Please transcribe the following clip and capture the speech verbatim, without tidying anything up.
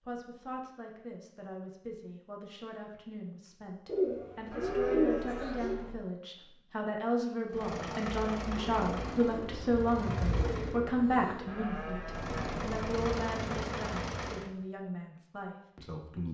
'Twas with thoughts like this that I was busy while the short afternoon was spent, and the story went up and down the village how that Elzevir Block and Jonathan Jarl, who left so long ago, were come back to Moonfleet, and that the old man was drowned saving the young man's life.